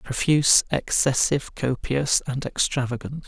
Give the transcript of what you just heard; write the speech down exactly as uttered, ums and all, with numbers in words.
profuse, excessive, copious, and extravagant.